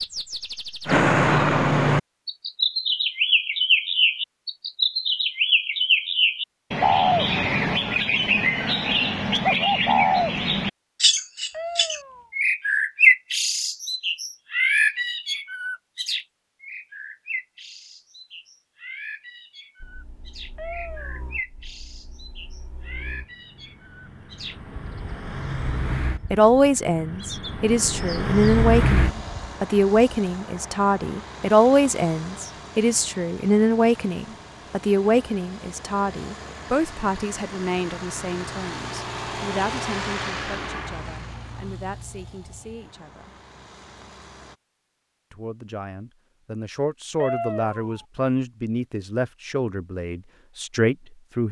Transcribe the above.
It always ends, it is true, in an awakening, but the awakening is tardy. It always ends, it is true, in an awakening, but the awakening is tardy. Both parties had remained on the same terms, without attempting to approach each other, and without seeking to see each other. Toward the giant, then the short sword of the latter was plunged beneath his left shoulder blade, straight through